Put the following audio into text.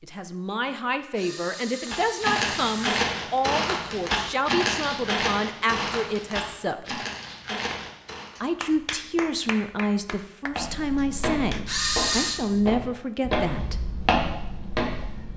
It has my high favor, and if it does not come, all the court shall be trampled upon after it has supped. I drew tears from your eyes the first time I sang. I shall never forget that.